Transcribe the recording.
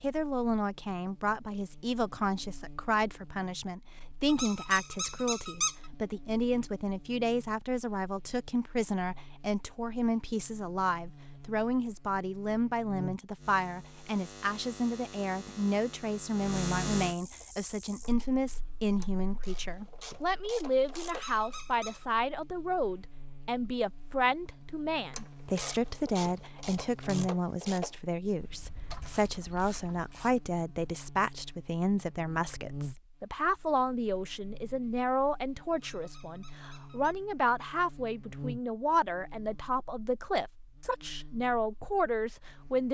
Hither Lolonois came, brought by his evil conscience that cried for punishment, thinking to act his cruelties. But the Indians within a few days after his arrival took him prisoner and tore him in pieces alive, throwing his body limb by limb into the fire and his ashes into the air, that no trace or memory might remain of such an infamous, inhuman creature. Let me live in a house by the side of the road and be a friend to man. They stripped the dead and took from them what was most for their use. Such as were also not quite dead they dispatched with the ends of their muskets. The path along the ocean is a narrow and tortuous one, running about halfway between the water and the top of the cliff. Such narrow quarters, when